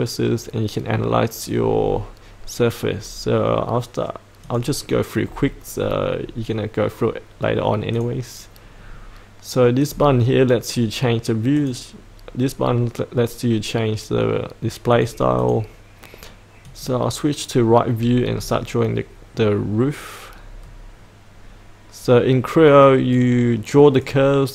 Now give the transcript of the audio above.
surfaces, and you can analyze your surface. So I'll just go through quick, so you're gonna go through it later on anyways. So this button here lets you change the views. This button lets you change the display style. So I'll switch to right view and start drawing the roof. So in Creo, you draw the curves